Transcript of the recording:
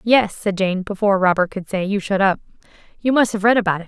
"Yes," said Jane, before Robert could say, "You shut up. You must have read about it."